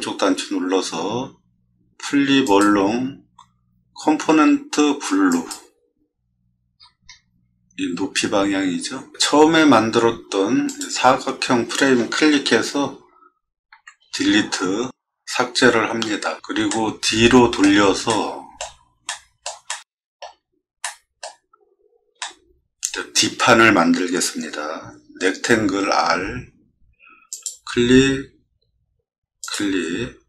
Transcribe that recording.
왼쪽 단추 눌러서 플립 얼롱 컴포넌트 블루, 이 높이 방향이죠. 처음에 만들었던 사각형 프레임 클릭해서 딜리트, 삭제를 합니다. 그리고 뒤로 돌려서 뒷판을 만들겠습니다. 렉탱글 R 클릭,